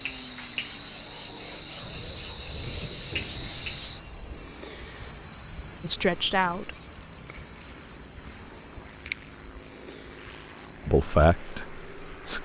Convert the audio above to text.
Stretched out. Fact.